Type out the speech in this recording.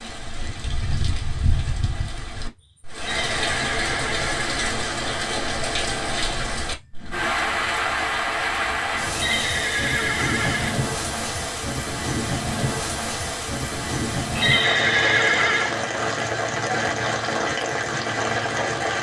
(no speech)